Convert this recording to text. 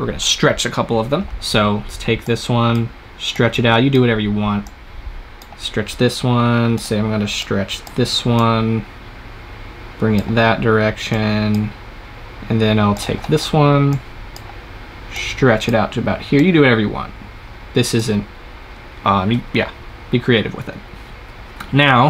we're gonna stretch a couple of them. So let's take this one, stretch it out. You do whatever you want. Stretch this one, say I'm gonna stretch this one, bring it that direction, and then I'll take this one, stretch it out to about here. You do whatever you want. This isn't, yeah, be creative with it. Now,